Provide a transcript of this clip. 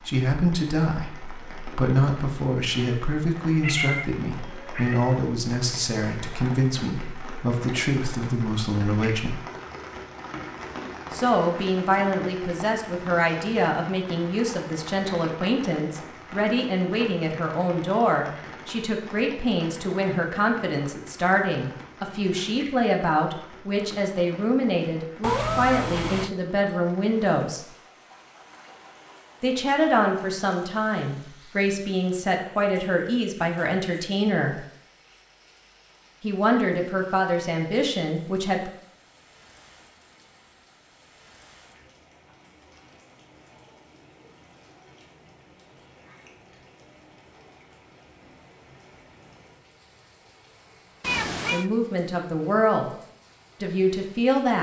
She happened to die, but not before she had perfectly instructed me in all that was necessary to convince me of the truth of the Muslim religion. So, being violently possessed with her idea of making use of this gentle acquaintance, ready and waiting at her own door, she took great pains to win her confidence at starting. A few sheep lay about, which, as they ruminated, looked quietly into the bedroom windows. They chatted on for some time, Grace being set quite at her ease by her entertainer. He wondered if her father's ambition, which had the movement of the world, of you to feel that